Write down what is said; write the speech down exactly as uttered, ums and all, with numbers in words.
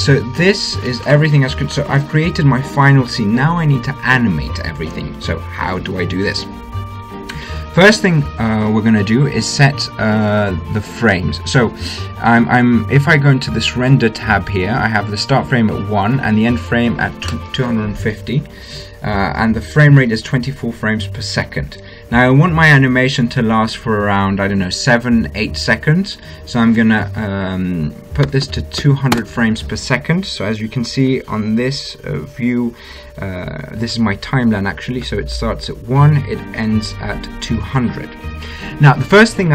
So this is everything as so I've created my final scene. Now I need to animate everything. So how do I do this? First thing uh, we're gonna do is set uh, the frames. So I'm, I'm if I go into this render tab here, I have the start frame at one and the end frame at two hundred fifty, uh, and the frame rate is twenty-four frames per second. Now I want my animation to last for around, I don't know, seven, eight seconds. So I'm gonna um, put this to two hundred frames per second. So as you can see on this uh, view, uh, this is my timeline actually. So it starts at one, it ends at two hundred. Now the first thing